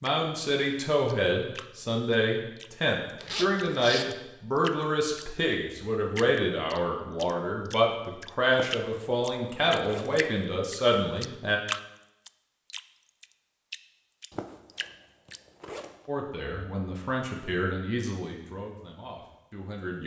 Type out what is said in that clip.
Mound City Towhead, Sunday, 10th. During the night, burglarious pigs would have raided our larder, but the crash of a falling kettle awakened us suddenly at port there when the French appeared and easily drove them off 200 yards.